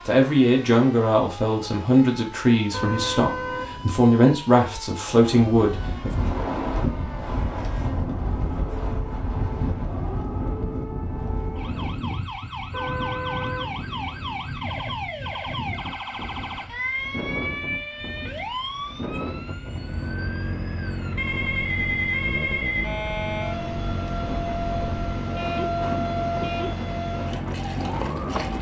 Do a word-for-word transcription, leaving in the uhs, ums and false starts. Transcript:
Every year Joam Garral felled some hundreds of trees from his stock and formed immense rafts of floating wood.